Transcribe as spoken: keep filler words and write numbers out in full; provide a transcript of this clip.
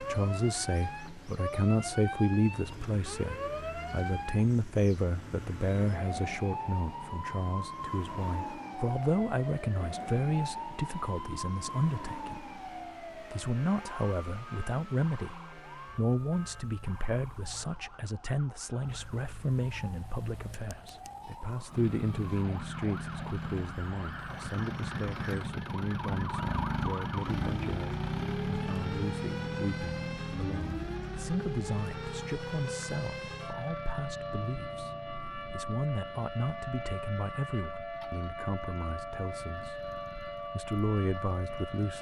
Charles is safe, but I cannot safely leave this place yet. I've obtained the favor that the bearer has a short note from Charles to his wife. For although I recognized various difficulties in this undertaking, these were not, however, without remedy, nor once to be compared with such as attend the slightest reformation in public affairs. They passed through the intervening streets as quickly as they might, ascended the staircase of the new domicile, where admitted Benjamin and found Lucy weeping alone. The single design to strip oneself of all past beliefs is one that ought not to be taken by everyone. Named compromised Tellson's. Mister Lorry advised with Lucy